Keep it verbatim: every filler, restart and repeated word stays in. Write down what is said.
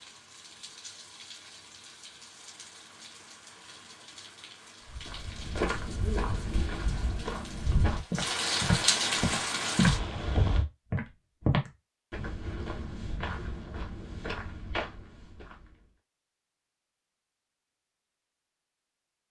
(no speech)